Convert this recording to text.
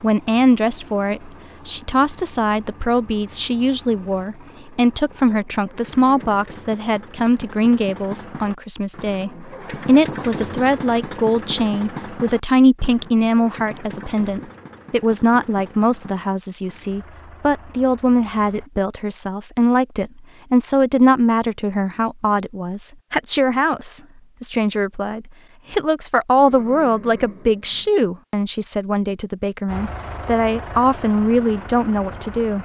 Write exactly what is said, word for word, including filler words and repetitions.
When Anne dressed for it, she tossed aside the pearl beads she usually wore and took from her trunk the small box that had come to Green Gables on Christmas Day. In it was a thread-like gold chain with a tiny pink enamel heart as a pendant. It was not like most of the houses you see, but the old woman had it built herself and liked it, and so it did not matter to her how odd it was. "That's your house," the stranger replied. "It looks for all the world like a big shoe." And she said one day to the baker man that I often really don't know what to do.